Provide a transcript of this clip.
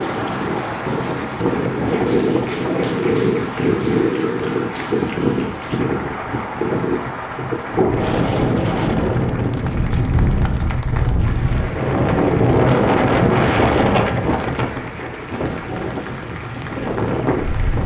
(no speech)